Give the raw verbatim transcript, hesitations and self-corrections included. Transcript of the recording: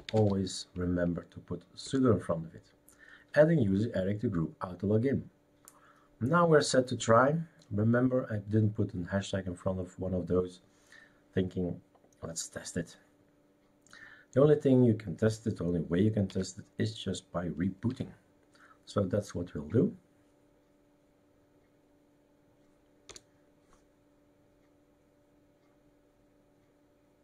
always remember to put sudo in front of it. Adding user Eric to group auto-login. Now we're set to try. Remember, I didn't put a hashtag in front of one of those, thinking, let's test it. The only thing you can test it, the only way you can test it is just by rebooting. So that's what we'll do.